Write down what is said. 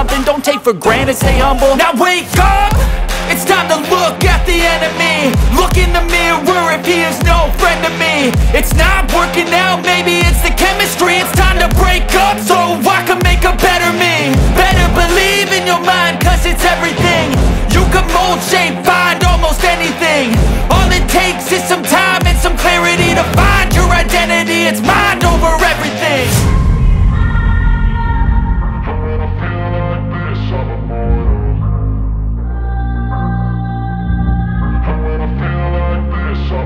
something, don't take for granted, stay humble. Now wake up, it's time to look at the enemy. Look in the mirror if he is no friend to me. It's not working out, maybe it's the chemistry. It's time to break up so I can make a better me. Better believe in your mind, cause it's everything. You can mold, shape, find almost anything. All it takes is some time and some clarity to find your identity. It's mind over everything.